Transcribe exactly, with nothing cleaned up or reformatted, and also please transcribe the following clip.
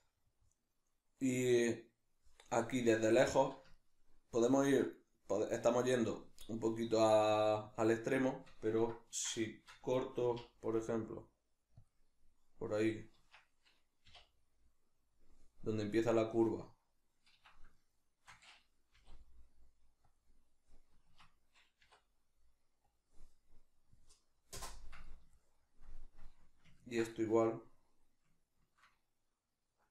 Y aquí desde lejos podemos ir, estamos yendo un poquito a, al extremo, pero si corto, por ejemplo, por ahí, donde empieza la curva, y esto igual,